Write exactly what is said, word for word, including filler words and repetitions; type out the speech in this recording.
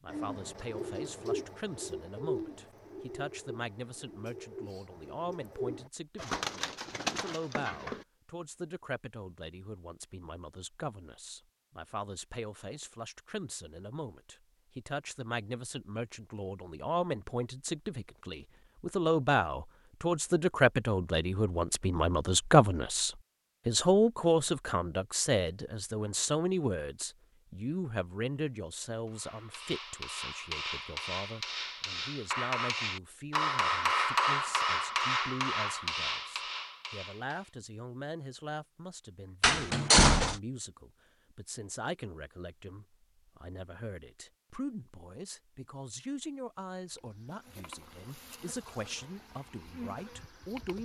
My father's pale face flushed crimson in a moment. He touched the magnificent merchant lord on the arm and pointed significantly, with a low bow, towards the decrepit old lady who had once been my mother's governess. My father's pale face flushed crimson in a moment. He touched the magnificent merchant lord on the arm and pointed significantly, with a low bow, towards the decrepit old lady who had once been my mother's governess. His whole course of conduct said, as though in so many words, "You have rendered yourselves unfit to associate with your father, and he is now making you feel that unfitness as deeply as he does." He ever laughed as a young man, his laugh must have been very musical, but since I can recollect him, I never heard it. Prudent, boys, because using your eyes or not using them is a question of doing right or doing